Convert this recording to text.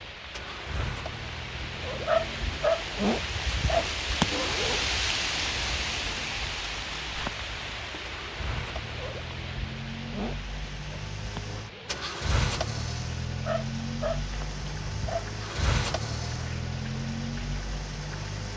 (no speech)